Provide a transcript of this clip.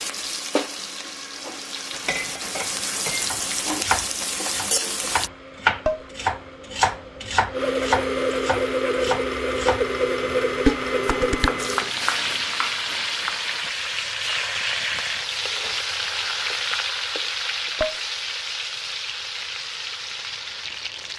(no speech)